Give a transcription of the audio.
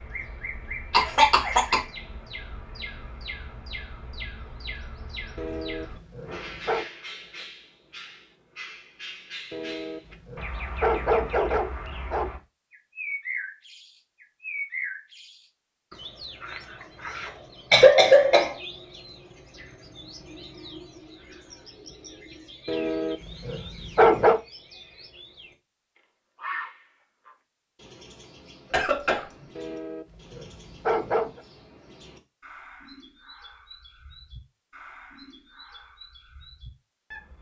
(no speech)